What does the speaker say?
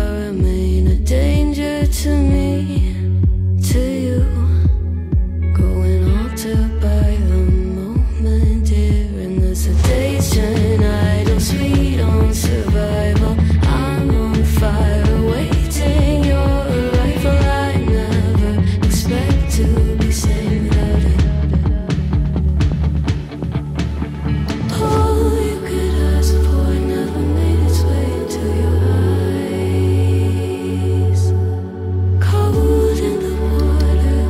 remain a danger to me, to you, going altered by the moment here in the sedation. Idle, sweet on survival. I'm on fire, awaiting your arrival. I never expect to be sane without it. All you could ask for never made its way into your eyes. Cold in the water,